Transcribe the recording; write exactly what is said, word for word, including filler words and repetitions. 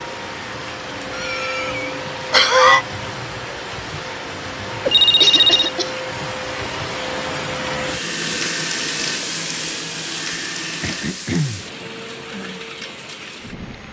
(no speech)